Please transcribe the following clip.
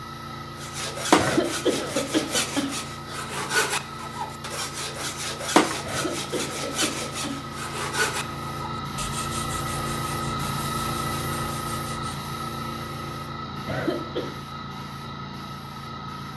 (no speech)